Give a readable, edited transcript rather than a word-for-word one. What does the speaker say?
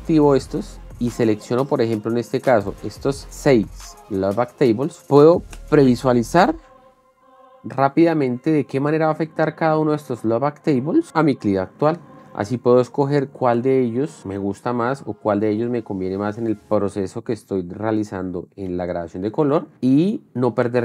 activo estos y selecciono, por ejemplo, en este caso, estos 6 loopback tables, puedo previsualizar rápidamente de qué manera va a afectar cada uno de estos loopback tables a mi CLI actual. Así puedo escoger cuál de ellos me gusta más o cuál de ellos me conviene más en el proceso que estoy realizando en la gradación de color y no perder